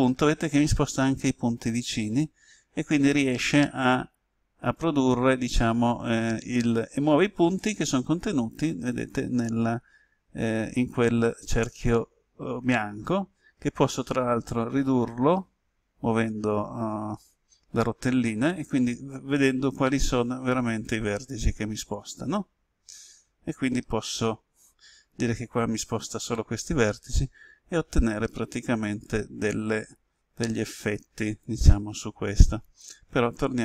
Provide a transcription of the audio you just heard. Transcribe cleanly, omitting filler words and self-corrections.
punto vedete che mi sposta anche i punti vicini e quindi riesce a produrre, diciamo, e muove i punti che sono contenuti, vedete, in quel cerchio bianco, che posso tra l'altro ridurlo muovendo la rotellina e quindi vedendo quali sono veramente i vertici che mi spostano, e quindi posso dire che qua mi sposta solo questi vertici e ottenere praticamente degli effetti, diciamo, su questo. Però torniamo